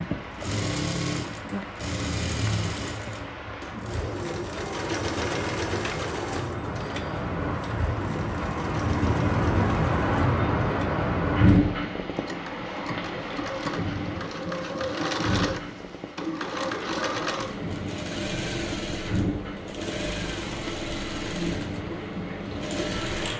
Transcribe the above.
(no speech)